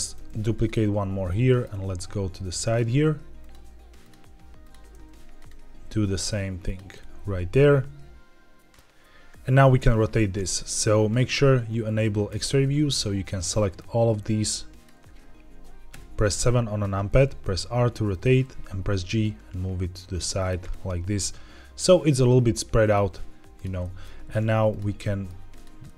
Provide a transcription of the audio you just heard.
duplicate one more here, and let's go to the side here. Do the same thing right there. And now we can rotate this. So make sure you enable X-ray view so you can select all of these. Press 7 on a numpad, press R to rotate, and press G and move it to the side like this. So it's a little bit spread out, you know. And now we can